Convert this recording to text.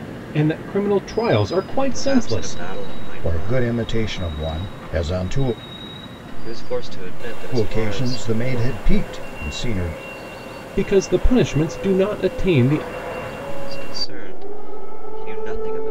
and that criminal trials are quite senseless. Or a good imitation of one, as on two occasions the maid had peeked and seen her. Because the punishments do not attain the